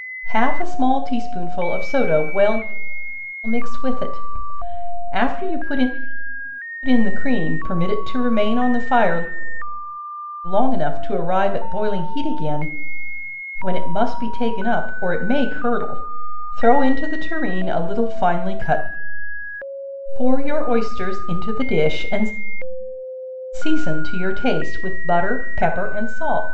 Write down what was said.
Half a small teaspoonful of soda well mixed with it. After you put in the cream, permit it to remain on the fire long enough to arrive at boiling heat again, when it must be taken up or it may curdle. Throw into the tureen a little finely cut. Pour your oysters into the dish and season to your taste with butter, pepper, and salt.